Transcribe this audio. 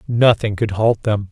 Nothing could halt them.